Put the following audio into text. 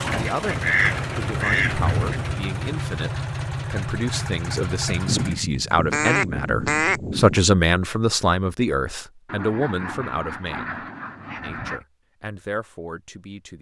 On the other hand, the divine power, being infinite, can produce things of the same species out of any matter, such as a man from the slime of the earth, and a woman from out of man, nature, and therefore to be to